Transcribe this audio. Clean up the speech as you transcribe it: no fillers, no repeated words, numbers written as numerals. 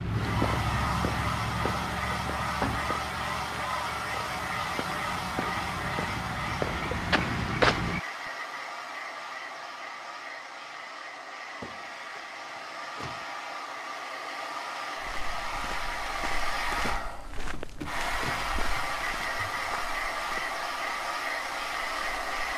(no speech)